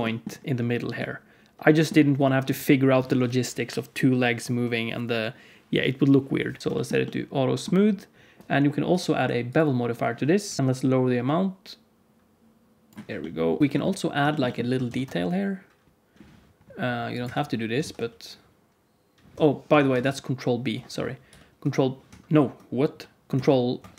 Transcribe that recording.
point in the middle here. I just didn't want to have to figure out the logistics of 2 legs moving, and yeah, it would look weird. So let's set it to auto smooth, and you can also add a bevel modifier to this, and let's lower the amount. There we go. We can also add like a little detail here. You don't have to do this, but oh, by the way, that's Control B. Sorry, Control. No, what? Control